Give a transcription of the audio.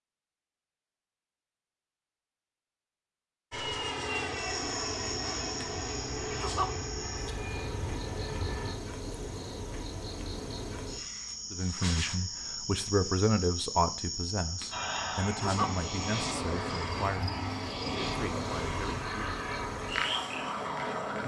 Of information which the representatives ought to possess, and the time that might be necessary for acquiring.